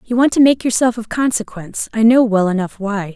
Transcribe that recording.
You want to make yourself of consequence. I know well enough why.